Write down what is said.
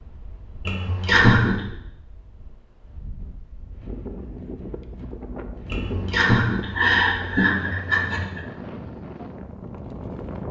(no speech)